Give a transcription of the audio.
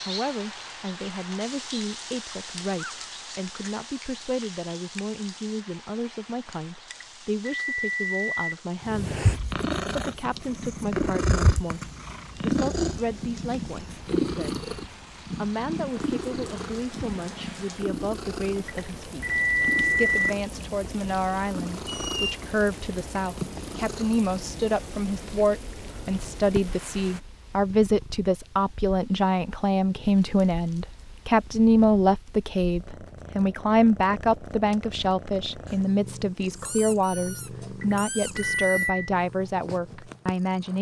However, as they had never seen an ape that could write, and could not be persuaded that I was more ingenious than others of my kind, they wished to take the roll out of my hand. But the captain took my part once more. The Sultan read these likewise, and said, "A man that was capable of doing so much would be above the greatest of his feet." Skiff advanced towards Manar Island, which curved to the south. Captain Nemo stood up from his thwart and studied the sea. Our visit to this opulent giant clam came to an end. Captain Nemo left the cave, and we climbed back up the bank of shellfish in the midst of these clear waters, not yet disturbed by divers at work. My imagination